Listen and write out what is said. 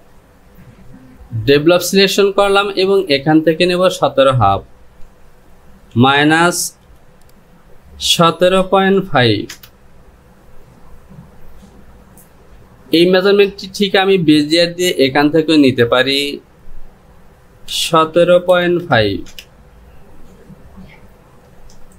Develop selection করলাম এবং এখান থেকে নেব 17.5 মাইনাস 17.5। এই মেজারমেন্টটি ঠিক আমি বেজিয়ার দিয়ে এখান থেকে নিতে পারি 17.5।